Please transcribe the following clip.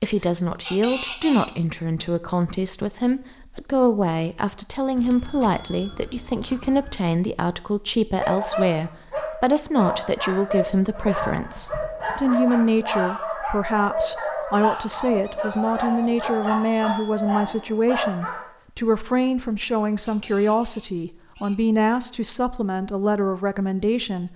If he does not yield, do not enter into a contest with him, but go away after telling him politely that you think you can obtain the article cheaper elsewhere, but if not, that you will give him the preference. But in human nature, perhaps, I ought to say it was not in the nature of a man who was in my situation, to refrain from showing some curiosity on being asked to supplement a letter of recommendation